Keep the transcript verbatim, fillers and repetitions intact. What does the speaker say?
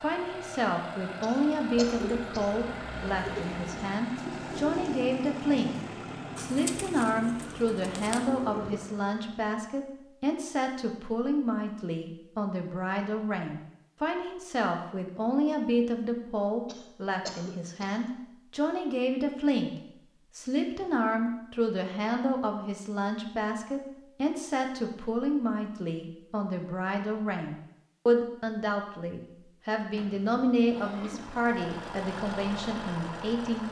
Finding himself with only a bit of the pole left in his hand, Johnny gave the fling, slipped an arm through the handle of his lunch basket, and set to pulling mightily on the bridle rein. Finding himself with only a bit of the pole left in his hand, Johnny gave the fling, slipped an arm through the handle of his lunch basket, and set to pulling mightily on the bridle rein. Would undoubtedly have been the nominee of his party at the convention in eighteen